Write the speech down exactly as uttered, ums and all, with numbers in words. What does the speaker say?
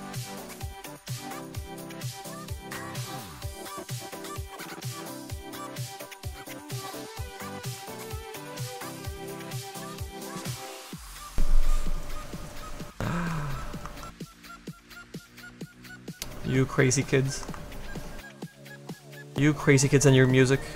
You crazy kids. You crazy kids and your music.